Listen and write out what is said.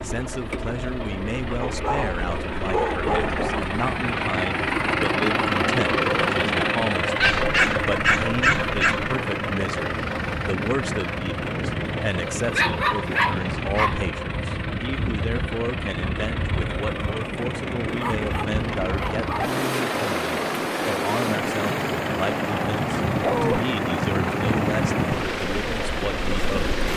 Sense of pleasure we may well spare out of life perhaps, and not repine, but live content as the calmest. But pain is perfect misery, the worst of evils, and excessive overturns all patience. He who therefore can invent with what more forcible we may offend our yet or arm ourselves with like defense, to me deserves no less than deliverance what we owe.